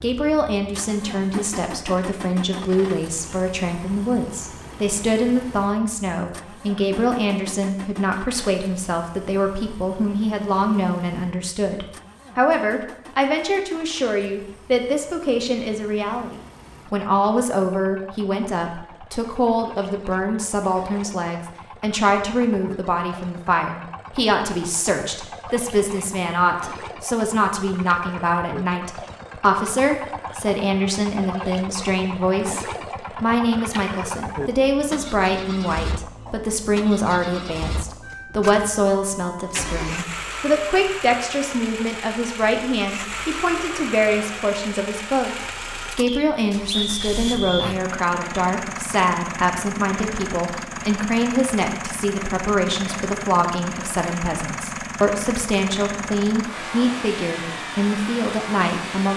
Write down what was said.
Gabriel Anderson turned his steps toward the fringe of blue lace for a tramp in the woods. They stood in the thawing snow, and Gabriel Anderson could not persuade himself that they were people whom he had long known and understood. However, I venture to assure you that this vocation is a reality. When all was over, he went up, took hold of the burned subaltern's legs, and tried to remove the body from the fire. He ought to be searched. This businessman ought, so as not to be knocking about at night. "Officer," said Anderson in a thin, strained voice, "my name is Michelson." The day was as bright and white, but the spring was already advanced. The wet soil smelt of spring. With a quick, dexterous movement of his right hand, he pointed to various portions of his cloak. Gabriel Anderson stood in the road near a crowd of dark, sad, absent-minded people and craned his neck to see the preparations for the flogging of 7 peasants. A substantial, clean, neat figure in the field at night among